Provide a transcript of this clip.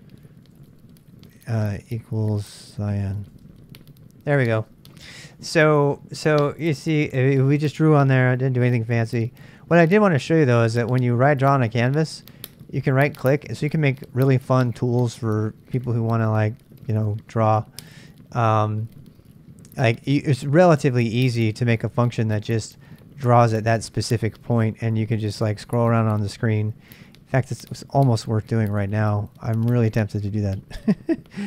equals cyan. There we go. So you see, we just drew on there. I didn't do anything fancy. What I did want to show you though is that when you draw on a canvas, you can right click, so you can make really fun tools for people who want to, like, you know, draw. Like, it's relatively easy to make a function that just draws at that specific point, and you can just like scroll around on the screen. In fact, it's almost worth doing right now. I'm really tempted to do that.